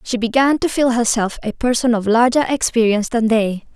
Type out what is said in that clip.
She began to feel herself a person of larger experience than they.